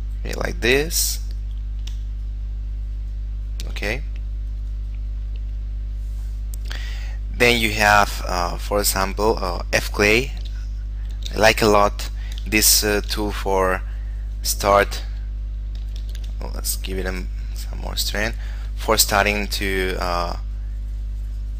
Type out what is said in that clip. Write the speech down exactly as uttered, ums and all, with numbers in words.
okay, like this. Okay, then you have uh, for example uh, F-Clay. I like a lot this uh, tool for start. Well, let's give it a, some more strength for starting to uh,